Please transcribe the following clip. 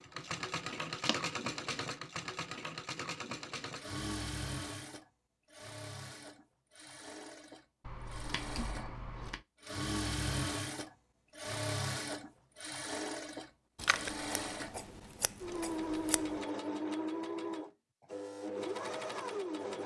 (no speech)